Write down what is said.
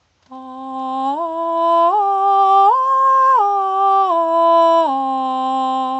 (no speech)